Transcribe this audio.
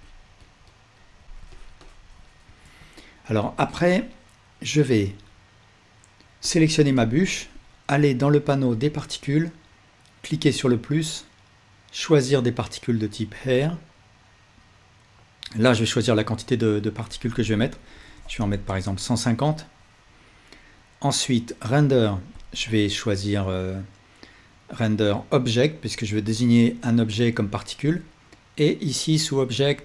Alors après, je vais sélectionner ma bûche, aller dans le panneau des particules, cliquer sur le plus, choisir des particules de type Air. Là, je vais choisir la quantité de particules que je vais mettre. Je vais en mettre par exemple 150. Ensuite, Render, je vais choisir Render Object, puisque je veux désigner un objet comme particule. Et ici, sous Object,